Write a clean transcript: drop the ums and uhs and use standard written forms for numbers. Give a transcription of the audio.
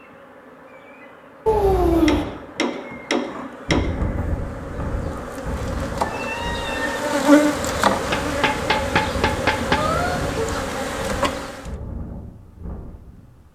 (no speech)